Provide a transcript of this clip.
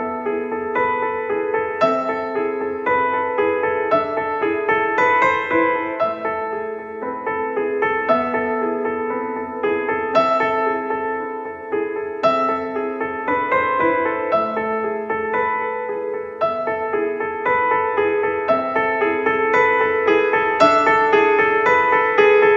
(no speech)